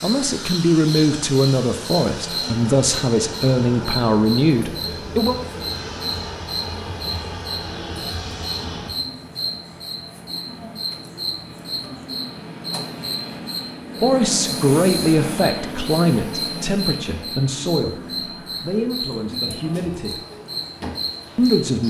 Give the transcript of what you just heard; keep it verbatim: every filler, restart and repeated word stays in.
Unless it can be removed to another forest and thus have its earning power renewed, it will... Forests greatly affect climate, temperature and soil. They influence the humidity. Hundreds of